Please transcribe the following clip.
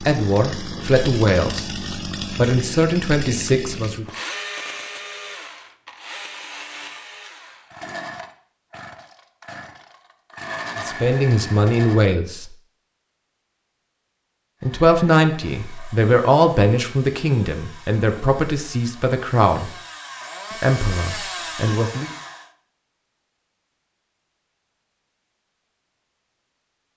Edward fled to Wales, but in 1326 was spending his money in Wales. In 1290 they were all banished from the kingdom and their property seized by the crown, the emperor, and was